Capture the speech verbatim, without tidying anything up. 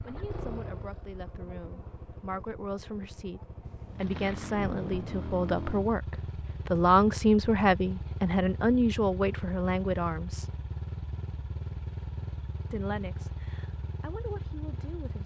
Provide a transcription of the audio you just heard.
When he had somewhat abruptly left the room, Margaret rose from her seat and began silently to fold up her work. The long seams were heavy, and had an unusual weight for her languid arms. Then Lenox, I wonder what he will do with himself.